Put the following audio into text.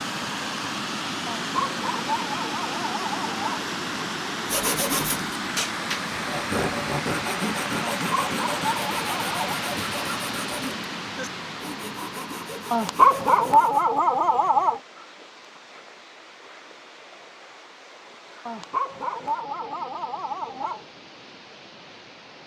(no speech)